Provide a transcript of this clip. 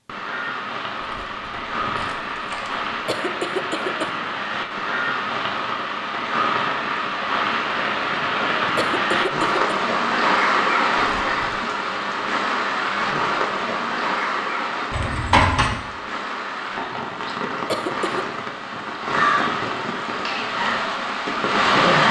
(no speech)